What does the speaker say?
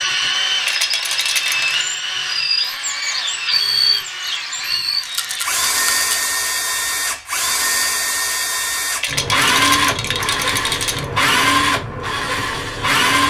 (no speech)